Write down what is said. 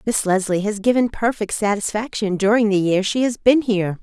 Miss Leslie has given perfect satisfaction during the year she has been here.